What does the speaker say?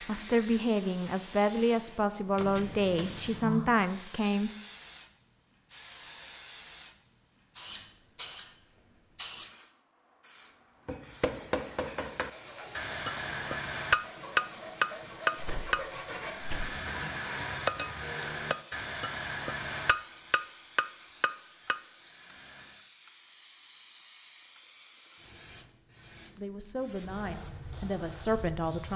After behaving as badly as possible all day, she sometimes came They were so benign, and there was a serpent all the time.